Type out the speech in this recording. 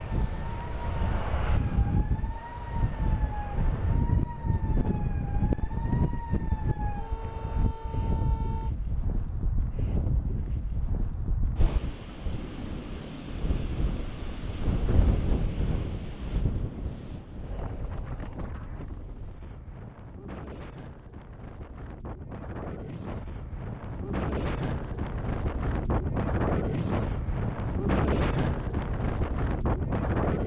(no speech)